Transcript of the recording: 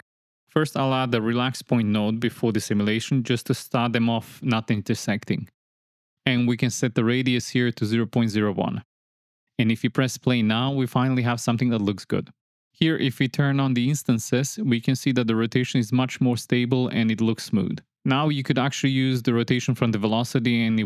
First, I'll add the relax point node before the simulation just to start them off not intersecting. And we can set the radius here to 0.01. And if you press play now, we finally have something that looks good. Here, if we turn on the instances, we can see that the rotation is much more stable and it looks smooth. Now you could actually use the rotation from the velocity and it